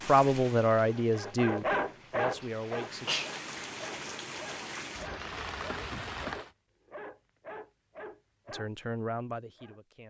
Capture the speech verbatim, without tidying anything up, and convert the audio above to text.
probable that our ideas do, unless we are awake. Turn, turn round by the heat of a candle.